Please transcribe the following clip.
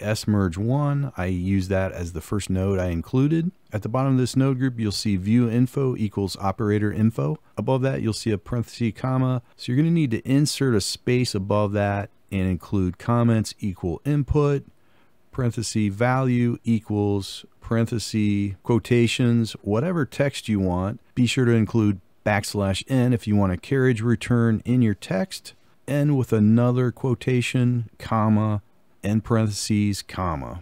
smerge1. I use that as the first node I included. At the bottom of this node group, you'll see view info equals operator info. Above that, you'll see a parenthesis comma. So you're going to need to insert a space above that and include comments equal input, parenthesis value equals parenthesis quotations, whatever text you want. Be sure to include \n if you want a carriage return in your text, end with another quotation, comma, and parentheses, comma.